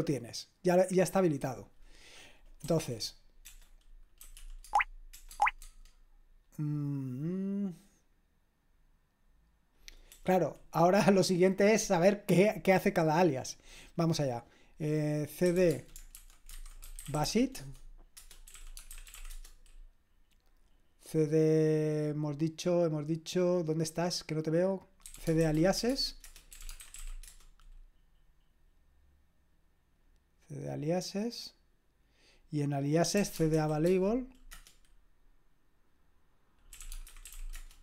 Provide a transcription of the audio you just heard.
tienes, ya está habilitado. Entonces, claro, ahora lo siguiente es saber qué hace cada alias. Vamos allá. cd basit, cd, hemos dicho, ¿dónde estás? Que no te veo. cd aliases, y en aliases cd available,